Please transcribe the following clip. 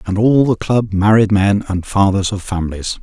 and all the club married men and fathers of families.